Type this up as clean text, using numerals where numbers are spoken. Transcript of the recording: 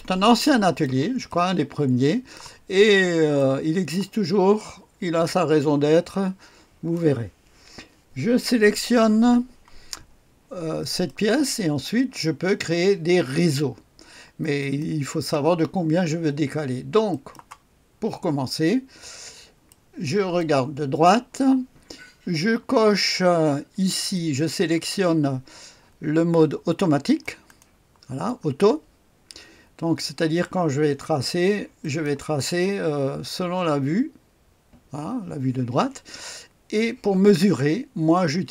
C'est un ancien atelier, je crois un des premiers, et il existe toujours, il a sa raison d'être, vous verrez. Je sélectionne cette pièce et ensuite je peux créer des réseaux. Mais il faut savoir de combien je veux décaler. Donc, pour commencer, je regarde de droite, je coche ici, je sélectionne le mode automatique, voilà, auto. Donc, c'est-à-dire quand je vais tracer selon la vue, voilà, la vue de droite. Et pour mesurer, moi j'utilise